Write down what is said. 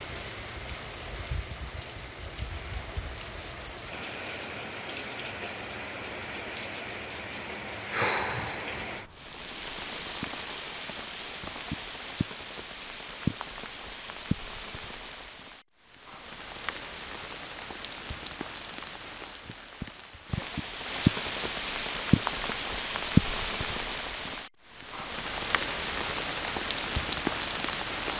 (no speech)